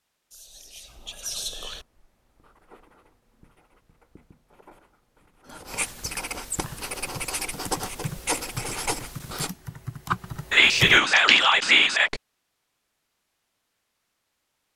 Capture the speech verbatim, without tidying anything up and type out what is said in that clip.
Use heavy light music.